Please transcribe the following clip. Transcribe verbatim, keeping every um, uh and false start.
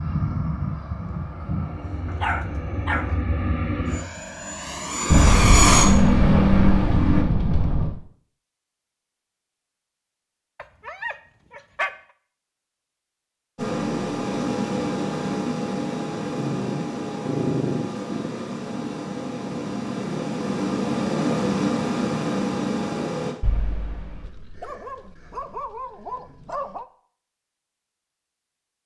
(no speech)